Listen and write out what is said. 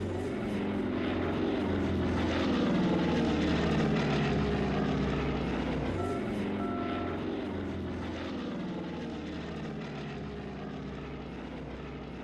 (no speech)